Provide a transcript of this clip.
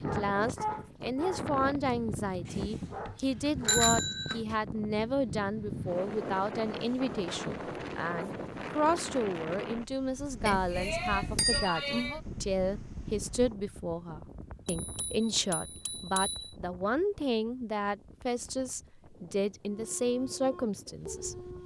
At last, in his fond anxiety, he did what he had never done before without an invitation and crossed over into Mrs. Garland's half of the garden till he stood before her. In short, but the one thing that Festus did in the same circumstances.